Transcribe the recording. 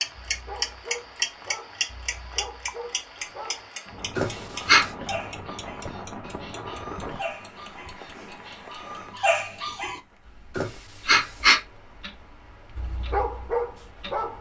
(no speech)